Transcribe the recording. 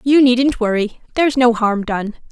You needn't worry, there's no harm done.